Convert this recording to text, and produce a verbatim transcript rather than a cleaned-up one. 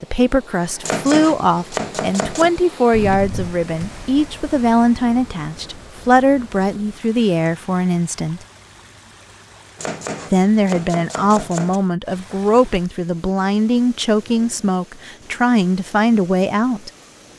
The paper crust flew off, and twenty-four yards of ribbon, each with a valentine attached, fluttered brightly through the air for an instant. Then there had been an awful moment of groping through the blinding, choking smoke, trying to find a way out.